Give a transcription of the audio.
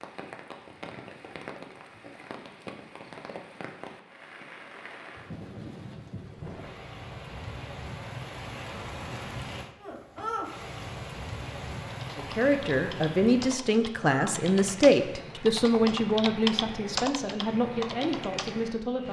Character of any distinct class in the state. The summer when she wore her blue satin spencer and had not yet any thoughts of Mr. Tulliver.